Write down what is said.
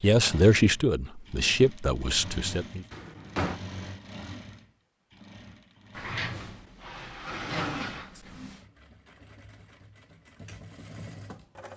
Yes, there she stood, the ship that was to set me.